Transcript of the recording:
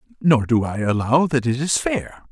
nor do I allow that it is fair.